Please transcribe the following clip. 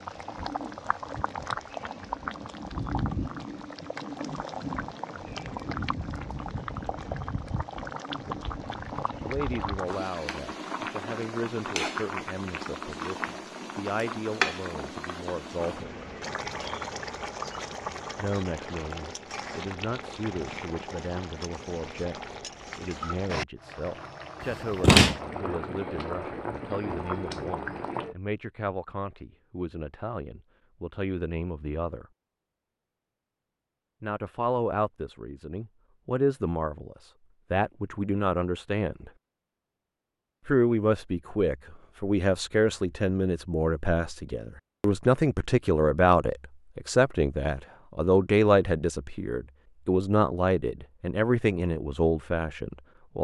Ladies will allow that, after having risen to a certain eminence of position, the ideal alone to be more exalted. No, Maximilian, it is not suitors to which Madame de Villefort objects. It is marriage itself. Chateau Renaud, who has lived in Russia, will tell you the name of one, and Major Cavalcanti, who is an Italian, will tell you the name of the other. Now, to follow out this reasoning, what is the marvelous? That which we do not understand. True, we must be quick, for we have scarcely 10 minutes more to pass together. There was nothing particular about it, excepting that, although daylight had disappeared, it was not lighted, and everything in it was old-fashioned,